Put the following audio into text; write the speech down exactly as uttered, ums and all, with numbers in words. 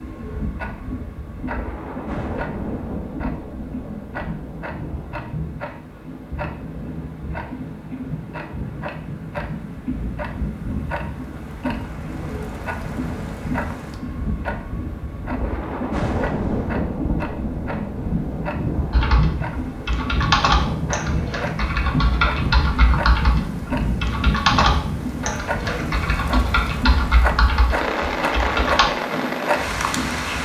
(no speech)